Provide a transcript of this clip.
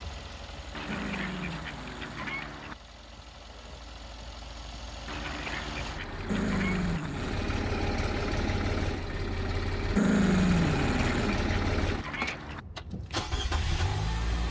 (no speech)